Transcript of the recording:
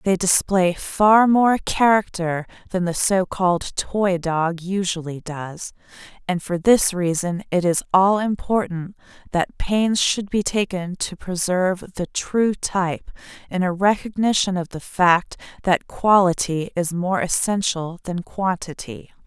They display far more character than the so-called toy dog usually does, and for this reason it is all important that pains should be taken to preserve the true type in a recognition of the fact that quality is more essential than quantity.